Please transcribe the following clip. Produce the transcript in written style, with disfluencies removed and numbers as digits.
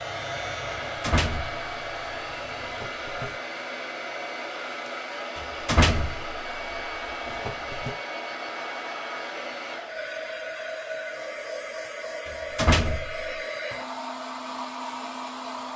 (no speech)